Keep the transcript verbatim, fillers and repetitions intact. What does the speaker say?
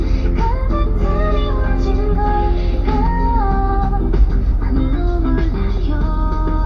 (no speech)